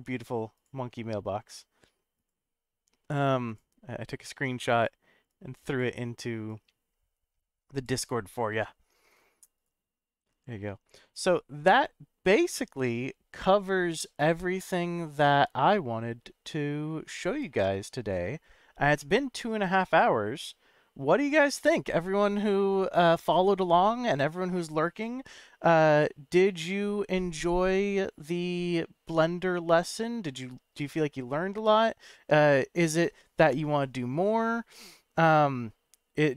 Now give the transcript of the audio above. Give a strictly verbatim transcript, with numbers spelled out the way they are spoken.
beautiful monkey mailbox. Um, I took a screenshot and threw it into the Discord for you. There you go. So that basically covers everything that I wanted to show you guys today. Uh, it's been two and a half hours. What do you guys think? Everyone who uh, followed along and everyone who's lurking, uh, did you enjoy the Blender lesson? Did you do you feel like you learned a lot? Uh, is it that you want to do more? Um, it